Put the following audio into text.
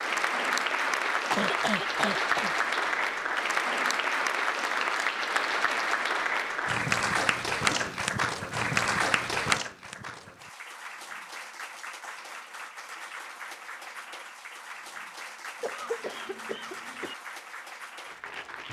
(no speech)